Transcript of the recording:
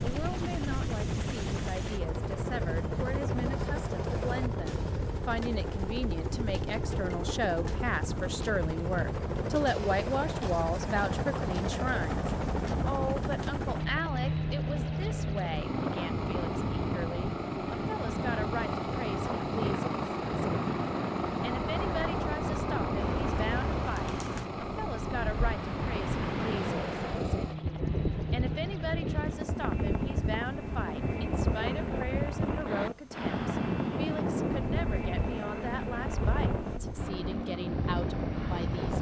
The world may not like to see these ideas dissevered, for it has been accustomed to blend them, finding it convenient to make external show pass for sterling work, to let whitewashed walls vouch for clean shrines. "Oh, but Uncle Alec, it was this way," began Felix eagerly. "A fellow's got a right to praise who he pleases, and if anybody tries to stop him, he's bound to fight. A fellow's got a right to praise who he pleases, and if anybody tries to stop him, he's bound to fight." In spite of prayers and heroic attempts, Felix could never get beyond that last bite. Succeed in getting out by these